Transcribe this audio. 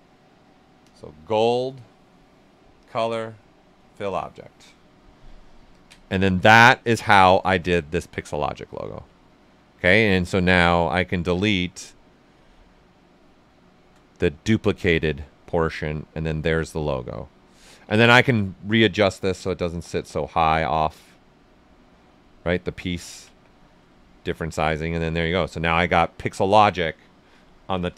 So gold, color, fill object. And then that is how I did this Pixelogic logo. Okay, and so now I can delete the duplicated portion, and then there's the logo. And then I can readjust this so it doesn't sit so high off, right? The piece, different sizing, and then there you go. So now I got Pixelogic on the